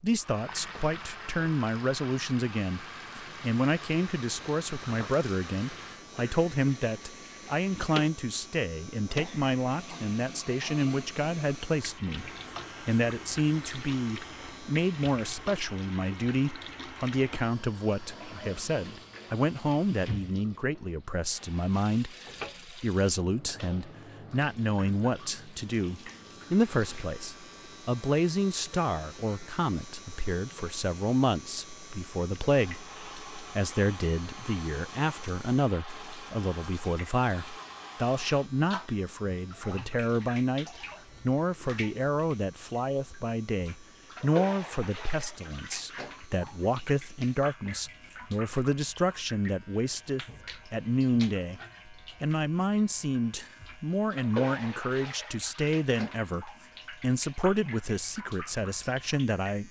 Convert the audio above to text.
These thoughts quite turned my resolutions again, and when I came to discourse with my brother again, I told him that I inclined to stay and take my lot in that station in which God had placed me, and that it seemed to be made more especially my duty on the account of what I have said. I went home that evening greatly oppressed in my mind, irresolute, and not knowing what to do. In the first place, a blazing star or comet appeared for several months before the plague, as there did the year after another, a little before the fire. Thou shalt not be afraid for the terror by night, nor for the arrow that flieth by day, nor for the pestilence that walketh in darkness, nor for the destruction that wasteth at noonday. And my mind seemed more and more encouraged to stay than ever, and supported with a secret satisfaction that I